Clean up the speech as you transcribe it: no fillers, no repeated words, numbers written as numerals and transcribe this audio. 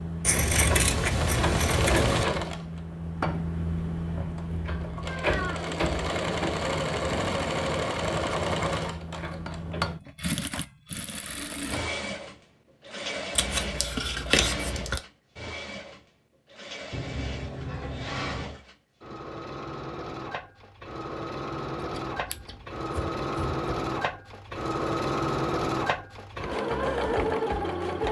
(no speech)